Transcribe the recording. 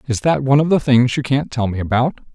Is that one of the things you can't tell me about?